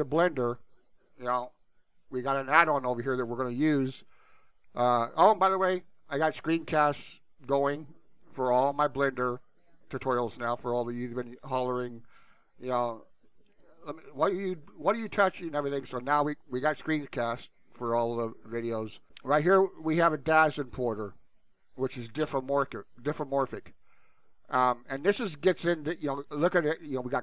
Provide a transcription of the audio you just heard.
the blender, you know, we got an add-on over here that we're going to use. Oh, by the way, I got screencasts going for all my Blender tutorials now. For all the you've been hollering, you know, what are you touching and everything. So now we got screencasts for all the videos. Right here we have a DAZ importer, which is diffamorphic. And this gets into, you know, look at it, you know, we got